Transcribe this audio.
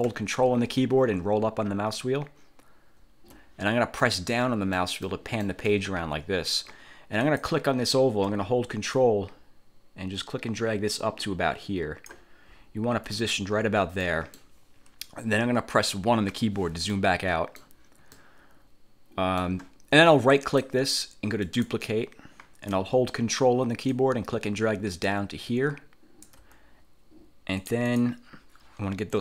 hold Control on the keyboard and roll up on the mouse wheel. And I'm going to press down on the mouse wheel to pan the page around like this. And I'm going to click on this oval. I'm going to hold Control and just click and drag this up to about here. You want it positioned right about there. And then I'm going to press 1 on the keyboard to zoom back out. And then I'll right click this and go to Duplicate. And I'll hold Control on the keyboard and click and drag this down to here. And then I want to get those